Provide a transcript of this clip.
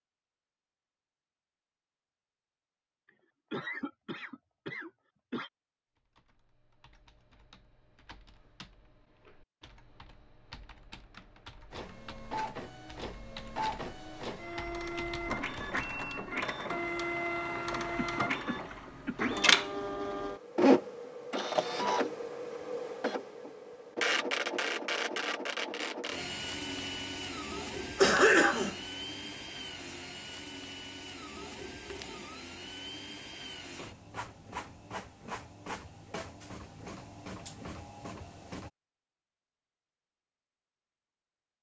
(no speech)